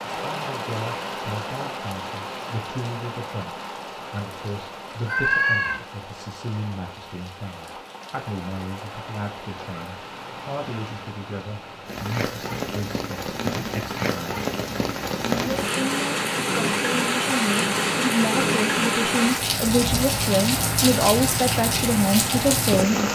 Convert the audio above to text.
The killed of the French, and of course the bitter enemy of the Sicilian majesty and family. Happily married with a glad to train, hardly easy to together, and necessarily which was thrown, was always fed back to the hands of the